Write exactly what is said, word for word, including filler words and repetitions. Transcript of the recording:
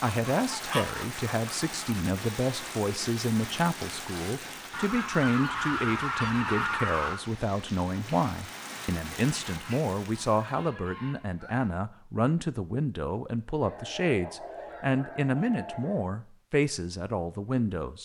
I had asked Harry to have sixteen of the best voices in the chapel school to be trained to eight or ten good carols without knowing why. In an instant more we saw Halliburton and Anna run to the window and pull up the shades, and in a minute more faces at all the windows.